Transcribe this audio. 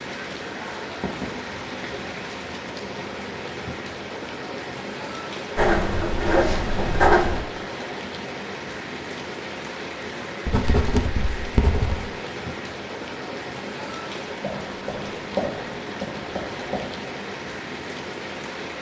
(no speech)